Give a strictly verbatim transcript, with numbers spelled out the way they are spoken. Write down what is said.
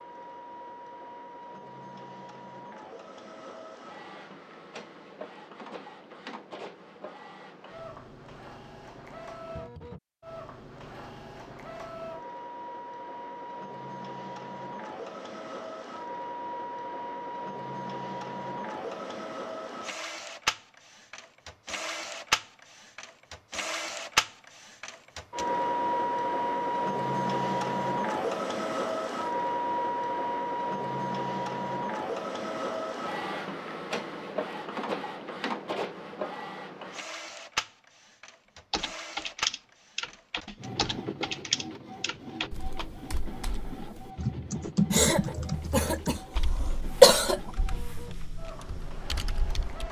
(no speech)